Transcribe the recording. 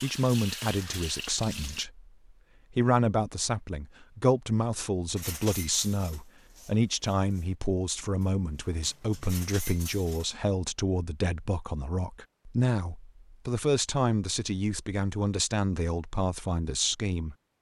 Each moment added to his excitement. He ran about the sapling, gulped mouthfuls of the bloody snow, and each time he paused for a moment with his open, dripping jaws held toward the dead buck on the rock. Now, for the first time, the city youth began to understand the old Pathfinder's scheme.